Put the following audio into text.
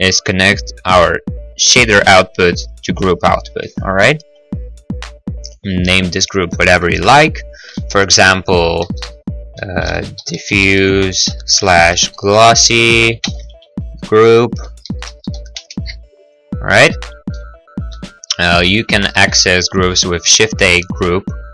is connect our shader output to group output. Alright, name this group whatever you like. For example, diffuse / glossy group. Alright, you can access groups with Shift A group